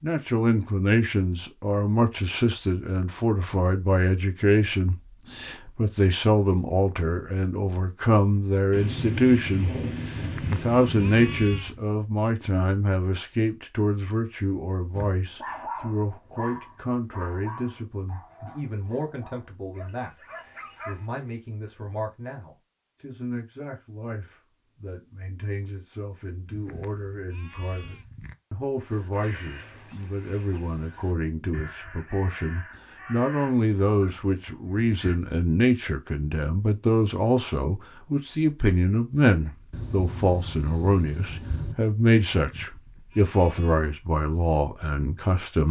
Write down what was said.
Natural inclinations are much assisted and fortified by education, but they seldom alter and overcome their institution. 1,000 natures of my time have escaped towards virtue or vice through a quite contrary discipline. Even more contemptible than that is my making this remark now. 'Tis an exact life that maintains itself in due order in private. I hold for vices, but everyone according to its proportion, not only those which reason and nature condemn, but those also which the opinion of men, though false and erroneous, have made such, if authorized by law and custom.